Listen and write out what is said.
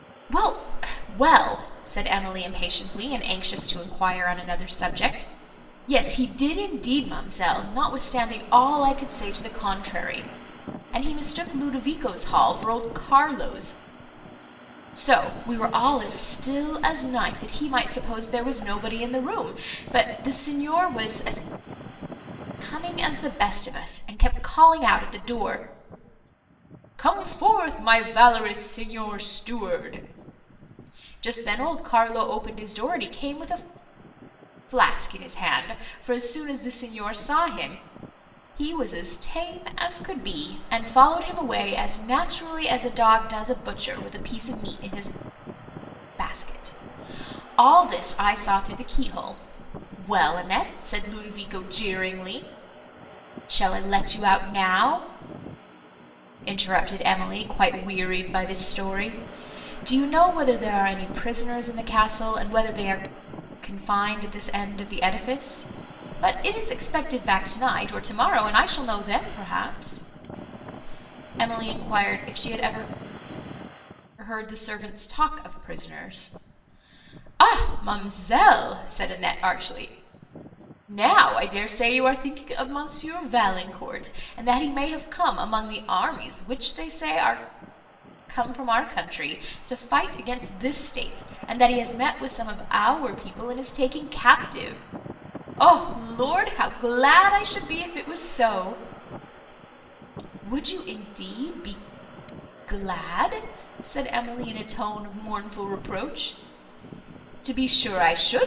Well, said Emily impatiently, and anxious to enquire on another subject. Yes, he did indeed, ma'amselle, notwithstanding all I could say to the contrary, and he mistook Ludovico's hall for old Carlo's. So we were all as still as night, that he might suppose there was nobody in the room, but the Signor was as cunning as the best of us, and kept calling out at the door, "Come forth, my valorous Signor Steward." Just then old Carlo opened his door, and he came with a flask in his hand, for as soon as the Signor saw him, he was as tame as could be, and followed him away as naturally as a dog does a butcher with a piece of meat in his basket. All this I saw through the keyhole. "Well, Annette," said Ludovico jeeringly, "shall I let you out now?" interrupted Emily, quite wearied by this story. "Do you know whether there are any prisoners in the castle, and whether they are confined at this end of the edifice? But it is expected back tonight or tomorrow, and I shall know then, perhaps." Emily inquired if she had ever heard the servants talk of prisoners. "Ah, ma'amselle," said Annette archly, "now I dare say you are thinking of Monsieur Valancourt, and that he may have come among the armies which they say are come from our country to fight against this state, and that he has met with some of our people and is taken captive. Oh, Lord, how glad I should be if it was so!" "Would you indeed be glad?" said Emily in a tone of mournful reproach. "To be sure I should,